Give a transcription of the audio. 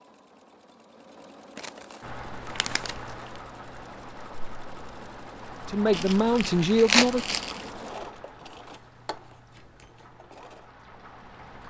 To make the mountains yield more.